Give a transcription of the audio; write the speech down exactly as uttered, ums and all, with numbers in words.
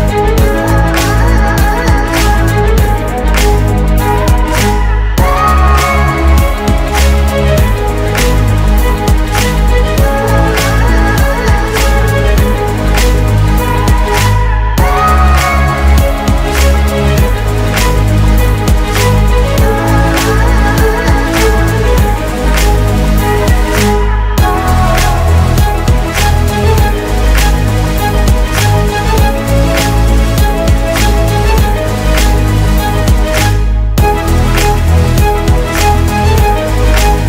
(no speech)